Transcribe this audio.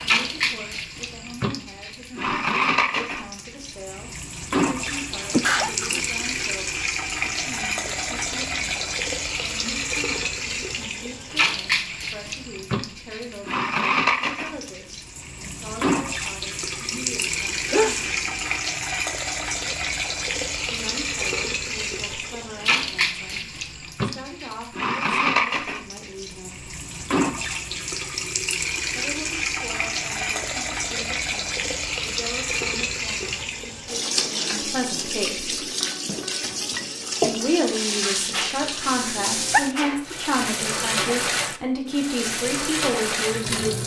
Pleasant taste. And really needed some sharp contrast to enhance the charm of your country and to keep these 3 people with you